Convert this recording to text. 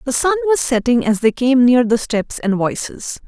The sun was setting as they came near the steps and voices.